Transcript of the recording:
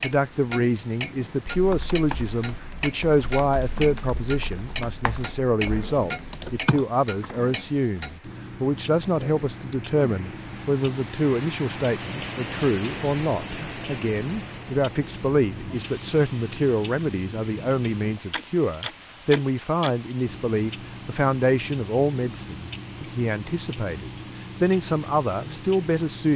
deductive reasoning is the pure syllogism which shows why a third proposition must necessarily result if two others are assumed, but which does not help us to determine whether the two initial statements are true or not. Again, if our fixed belief is that certain material remedies are the only means of cure, then we find in this belief the foundation of all medicine. If we anticipate it, then in some other still better suited